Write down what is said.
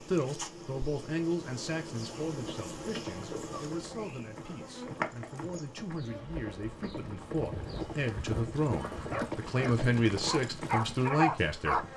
Still, though both Angles and Saxons called themselves Christians, they were seldom at peace, and for more than 200 years they frequently fought, heir to the throne. The claim of Henry VI comes through Lancaster,